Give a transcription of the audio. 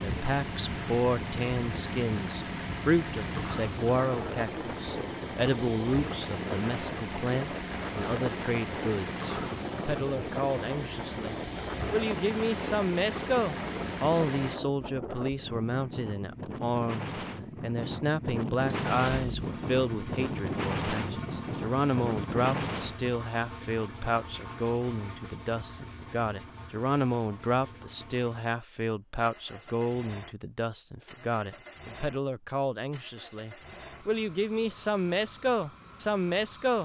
The packs bore tan skins, fruit of the saguaro cactus, edible roots of the mescal plant, and other trade goods. The peddler called anxiously, "Will you give me some mescal?" All these soldier police were mounted and armed, and their snapping black eyes were filled with hatred for Apaches. Geronimo dropped the still half-filled pouch of gold into the dust and forgot it. Geronimo dropped the still half-filled pouch of gold into the dust and forgot it. The peddler called anxiously, "Will you give me some mescal? Some mescal?"